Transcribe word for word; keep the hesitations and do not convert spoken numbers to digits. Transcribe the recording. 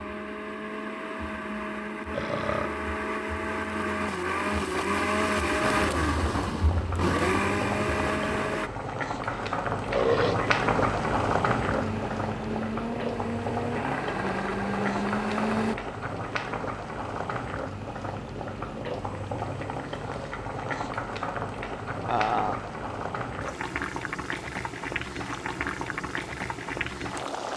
(no speech)